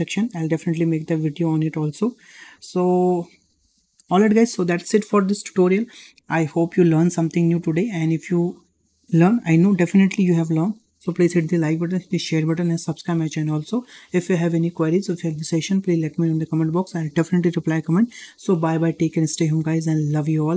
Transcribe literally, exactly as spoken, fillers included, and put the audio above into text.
section. I'll definitely make the video on it also. So alright guys, so that's it for this tutorial. I hope you learned something new today, and if you learn, I know definitely you have learned, so please hit the like button, hit the share button, and subscribe my channel also. If you have any queries, if you have the session, please let me know in the comment box. I'll definitely reply comment. So bye bye, take care, stay home guys, and love you all.